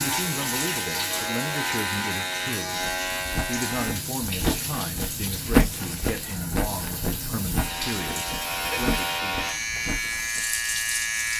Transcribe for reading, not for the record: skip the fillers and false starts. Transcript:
It seems unbelievable, but Leonard assures me that it's true. He did not inform me at the time, being afraid he would get in wrong with the permanent superiors.